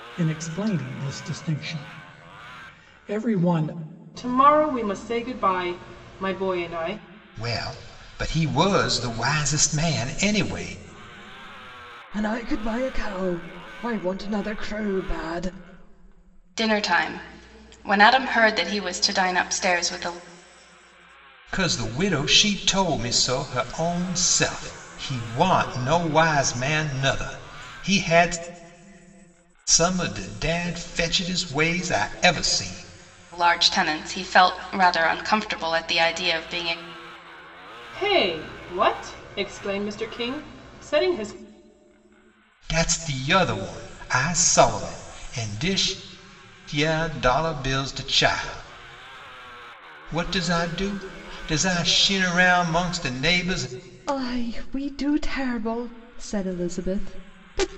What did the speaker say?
in explaining this distinction. Tomorrow we must say goodbye, my boy and I. Well, but he was the wisest man anyway. And I could buy a cow. I want another crow bad. Dinner time. When Adam heard that he was to dine upstairs with the... 'Cause the widow, she told me so her own self. He warn't no wise man nother. He had some of the dad-fetchedest ways I ever seen. Large tenants, he felt rather uncomfortable at the idea of being... Hey, what? Exclaimed Mr. King, setting his... That's the other one. I saw it. And dish, yeah, dollar bills to child. What does I do? Does I shin around amongst the neighbors? Aye, we do terrible, said Elizabeth.